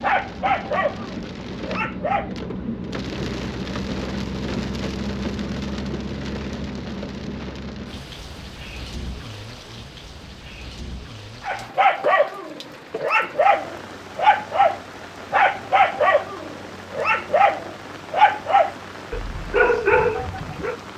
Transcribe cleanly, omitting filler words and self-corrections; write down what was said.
(no speech)